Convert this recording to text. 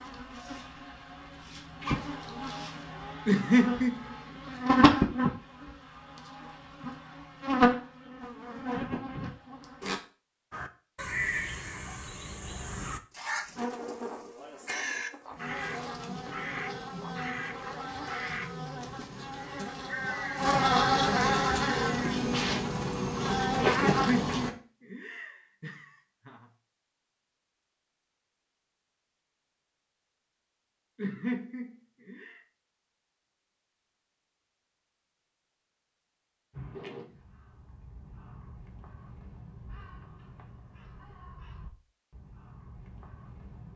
(no speech)